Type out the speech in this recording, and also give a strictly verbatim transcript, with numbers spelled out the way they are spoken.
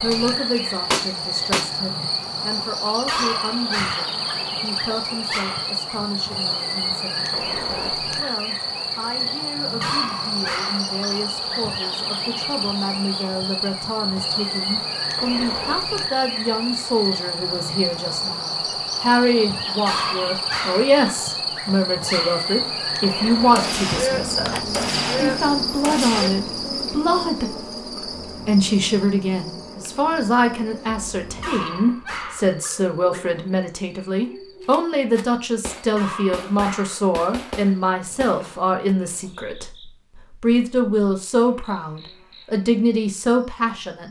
Her look of exhaustion distressed him, and for all her unreason, he felt himself astonishingly insensitive. Well, I hear a good deal in various quarters of the trouble Mademoiselle Le Breton is taking on behalf of that young soldier who was here just now. Harry Warkworth. Oh yes, murmured Sir Wilfrid, if you want to dismiss her. You found blood on it. Blood! And she shivered again. As far as I can ascertain, said Sir Wilfrid meditatively, only the Duchess Delafield Montresor and myself are in the secret. Breathed a will so proud, a dignity so passionate,